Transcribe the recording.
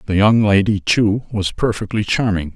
The young lady, too, was perfectly charming.